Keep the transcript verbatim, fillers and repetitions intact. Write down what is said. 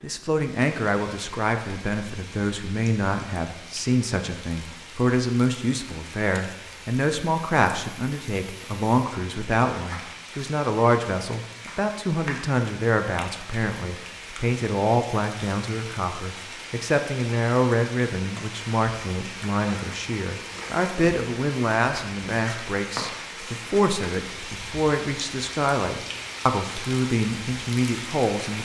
This floating anchor I will describe for the benefit of those who may not have seen such a thing, for it is a most useful affair, and no small craft should undertake a long cruise without one. It was not a large vessel, about two hundred tons or thereabouts apparently, painted all black down to her copper, excepting a narrow red ribbon which marked the line of her sheer. Our bit of a windlass and the mast breaks the force of it before it reached the skylight, toggled through the intermediate holes in the